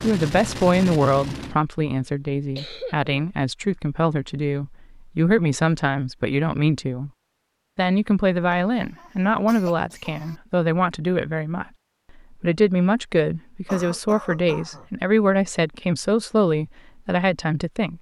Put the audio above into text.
"You are the best boy in the world," promptly answered Daisy, adding, as truth compelled her to do, "You hurt me sometimes, but you don't mean to." "Then you can play the violin, and not one of the lads can, though they want to do it very much." But it did me much good, because it was sore for days, and every word I said came so slowly that I had time to think.